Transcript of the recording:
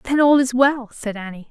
Then all is well, said Annie.